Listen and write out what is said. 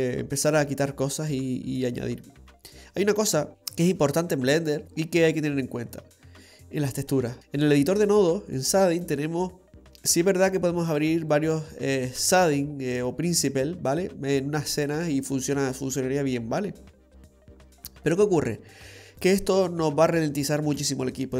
empezar a quitar cosas y añadir. Hay una cosa que es importante en Blender y que hay que tener en cuenta en las texturas. En el editor de nodos, en shading, tenemos, sí es verdad que podemos abrir varios shading o principal, ¿vale? En una escena y funcionaría bien, ¿vale? Pero ¿qué ocurre? Que esto nos va a ralentizar muchísimo el equipo.